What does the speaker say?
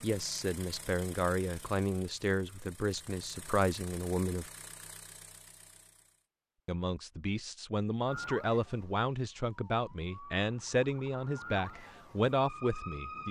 "Yes," said Miss Berengaria, climbing the stairs with a briskness surprising in a woman of amongst the beasts, when the monster elephant wound his trunk about me, and, setting me on his back, went off with me.